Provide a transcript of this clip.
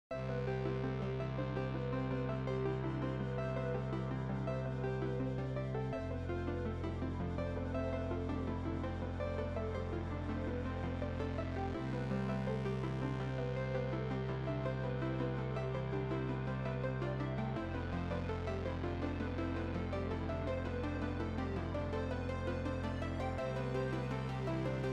(no speech)